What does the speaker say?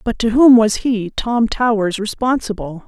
But to whom was he, Tom Towers, responsible?